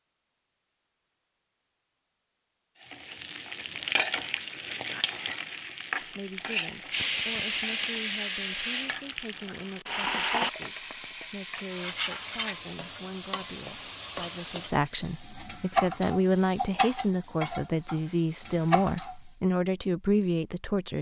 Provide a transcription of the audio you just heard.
may be given, or if mercury had been previously taken in excessive doses, Mercurius 6000, 1 globule, died with this action, except that we would like to hasten the course of the disease still more, in order to abbreviate the torture